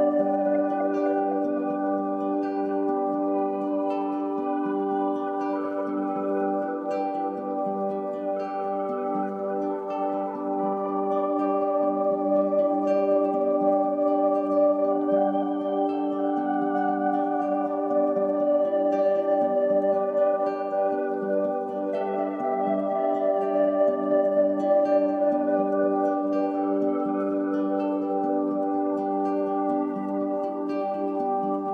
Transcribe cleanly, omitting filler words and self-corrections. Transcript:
(no speech)